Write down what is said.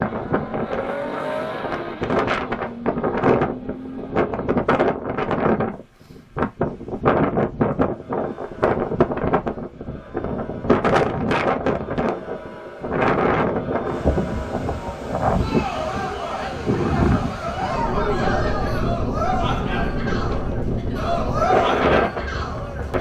(no speech)